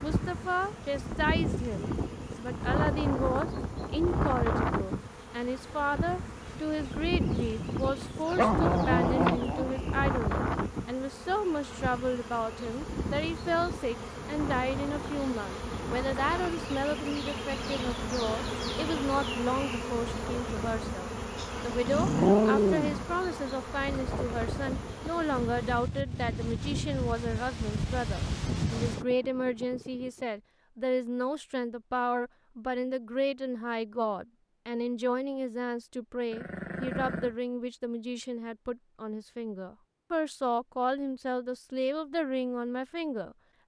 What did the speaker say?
Mustafa chastised him, but Aladdin was incorrigible, and his father, to his great grief, was forced to abandon him to his idolatry, and was so much troubled about him that he fell sick and died in a few months. Whether that or the smell of the meat affected her cure, it was not long before she came to herself. The widow, after his promises of kindness to her son, no longer doubted that the magician was her husband's brother. In this great emergency, he said, "There is no strength or power but in the great and high God." And in joining his hands to pray, he rubbed the ring which the magician had put on his finger. "Whoever saw called himself the slave of the ring on my finger.